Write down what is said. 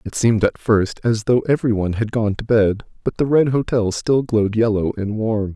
It seemed at first as though everyone had gone to bed, but the red hotel still glowed yellow and warm.